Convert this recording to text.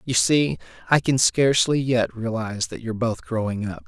You see, I can scarcely yet realize that you're both growing up.